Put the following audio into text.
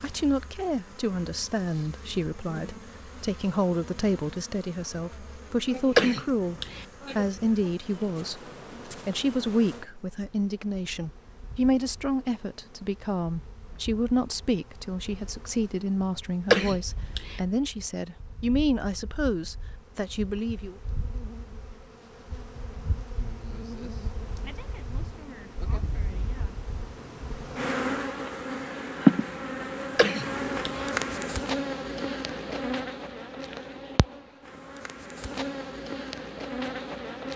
"I do not care to understand," she replied, taking hold of the table to steady herself, for she thought him cruel, as indeed he was, and she was weak with her indignation. She made a strong effort to be calm. She would not speak till she had succeeded in mastering her voice, and then she said, "You mean, I suppose, that you believe you..." I think that most of them are off already, yeah.